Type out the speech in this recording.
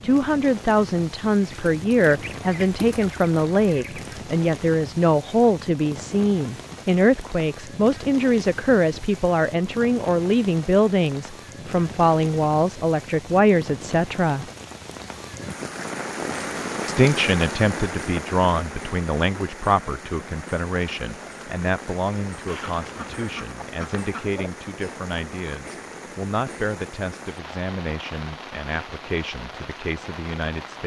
200,000 tons per year have been taken from the lake, and yet there is no hole to be seen. In earthquakes, most injuries occur as people are entering or leaving buildings, from falling walls, electric wires, etc. Distinction attempted to be drawn between the language proper to a confederation and that belonging to a constitution, as indicating two different ideas, will not bear the test of examination and application to the case of the United States.